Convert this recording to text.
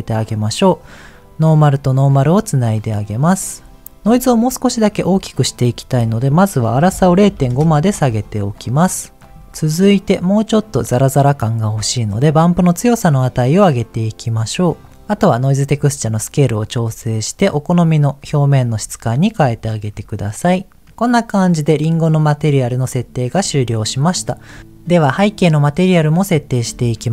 てあげましょう。ノーマルとノーマルをつないであげます。ノイズをもう少しだけ大きくしていきたいので、まずは粗さを 0.5 まで下げておきます。続いてもうちょっとザラザラ感が欲しいので、バンプの強さの値を上げていきましょう。あとはノイズテクスチャのスケールを調整して、お好みの表面の質感に変えてあげてください。こんな感じでリンゴのマテリアルの設定が終了しました。では背景のマテリアルも設定していきます。